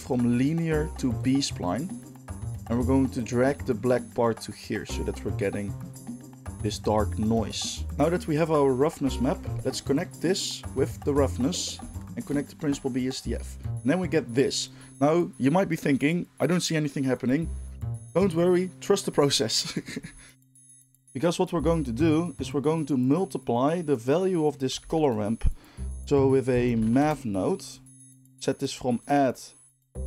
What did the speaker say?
from linear to B-spline. And we're going to drag the black part to here so that we're getting this dark noise. Now that we have our roughness map, let's connect this with the roughness and connect the Principled BSDF. And then we get this. Now you might be thinking, I don't see anything happening. Don't worry, trust the process. Because what we're going to do is we're going to multiply the value of this color ramp. So with a math node, set this from add